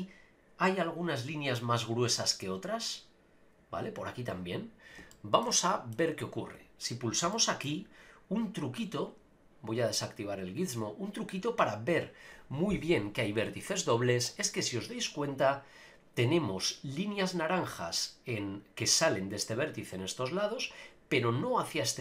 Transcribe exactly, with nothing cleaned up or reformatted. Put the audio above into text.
hay algunas líneas más gruesas que otras, ¿vale? Por aquí también. Vamos a ver qué ocurre. Si pulsamos aquí, un truquito, voy a desactivar el gizmo, un truquito para ver muy bien que hay vértices dobles, es que si os dais cuenta, tenemos líneas naranjas en, que salen de este vértice en estos lados, pero no hacia este